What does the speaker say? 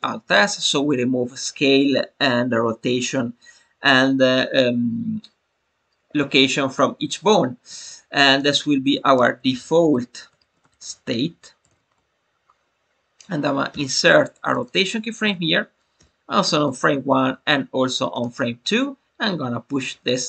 Alt S, so we remove scale and rotation and location from each bone, and this will be our default state. And I'm going to insert a rotation keyframe here, also on frame 1 and also on frame 2. I'm going to push this